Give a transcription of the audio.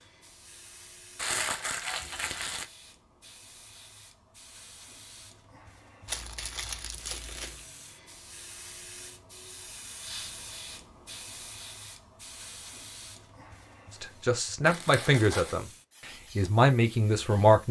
Just snap my fingers at them. Is my making this remark